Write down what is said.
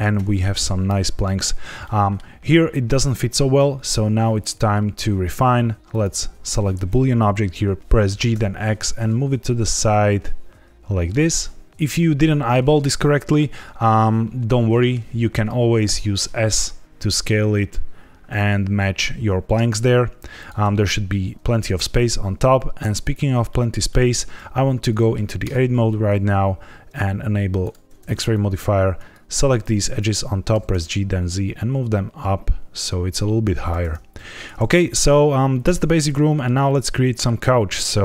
and we have some nice planks. Here it doesn't fit so well, so now it's time to refine. Let's select the Boolean object here, press G then X and move it to the side like this. If you didn't eyeball this correctly, don't worry, you can always use S to scale it and match your planks there. There should be plenty of space on top. And speaking of plenty space, I want to go into the edit mode right now and enable X-ray modifier. Select these edges on top, press G then Z and move them up so it's a little bit higher. Okay, so that's the basic room, and now let's create some couch. So